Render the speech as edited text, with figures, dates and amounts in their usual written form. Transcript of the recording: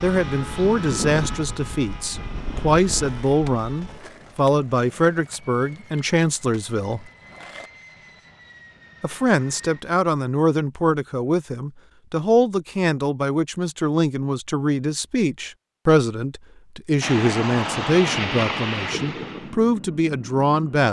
There had been 4 disastrous defeats, twice at Bull Run, followed by Fredericksburg and Chancellorsville. A friend stepped out on the northern portico with him to hold the candle by which Mr. Lincoln was to read his speech. The President, to issue his Emancipation Proclamation, proved to be a drawn battle.